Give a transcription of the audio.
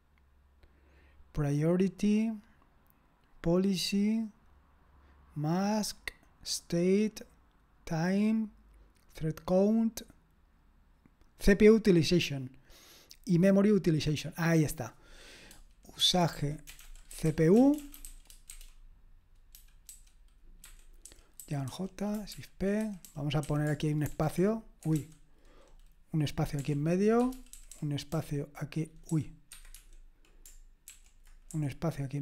priority, policy, mask, state, time, thread count, CPU utilization y memory utilization. Ahí está. Usaje CPU, J, SIFP, vamos a poner aquí un espacio, un espacio aquí en medio, un espacio aquí, un espacio aquí